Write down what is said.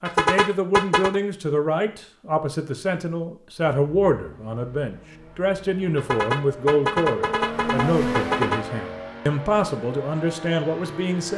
At the gate of the wooden buildings to the right, opposite the sentinel, sat a warder on a bench, dressed in uniform with gold cords, a notebook in his hand. Impossible to understand what was being said.